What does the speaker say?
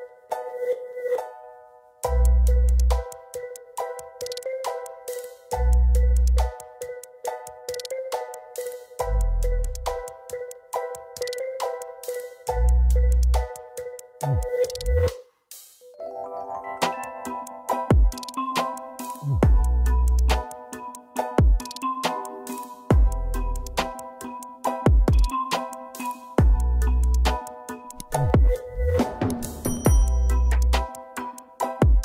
(no speech)